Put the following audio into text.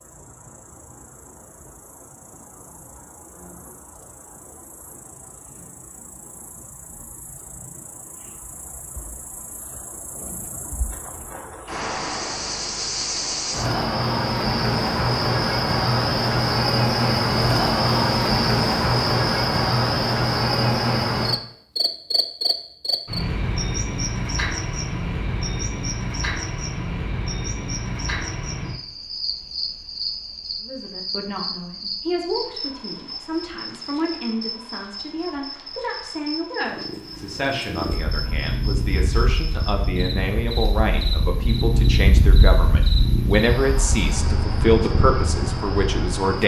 Would not know him. He has walked with me, sometimes from one end of the sands to the other, without saying a word. Secession, on the other hand, was the assertion of the inalienable right of a people to change their government whenever it ceased to fulfill the purposes for which it was ordained.